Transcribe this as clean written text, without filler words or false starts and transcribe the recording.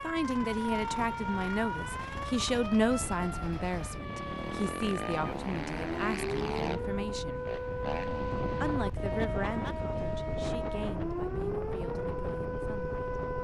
Finding that he had attracted my notice, he showed no signs of embarrassment. He seized the opportunity of asking for information. Unlike the Riverend cottage, she gained by being revealed in the brilliant sunlight.